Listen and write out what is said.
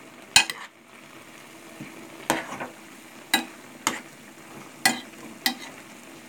(no speech)